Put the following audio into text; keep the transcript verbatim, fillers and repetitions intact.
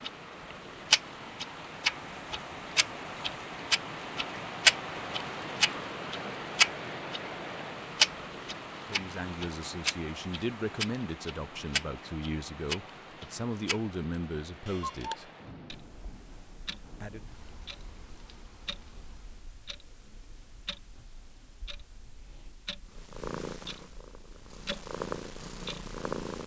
Anglers Association did recommend its adoption about two years ago, but some of the older members opposed it. Added